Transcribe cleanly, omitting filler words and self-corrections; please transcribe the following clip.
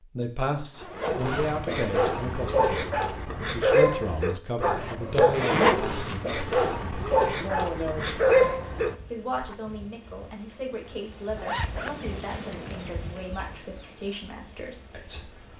They passed through the outer gates and across the hill, which later on was covered with a double No. His watch is only nickel and his cigarette case leather. Luckily that doesn't weigh much with station masters.